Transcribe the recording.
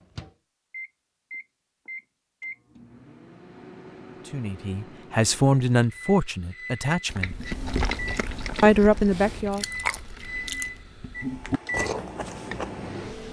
Opportunity has formed an unfortunate attachment. Tied her up in the backyard.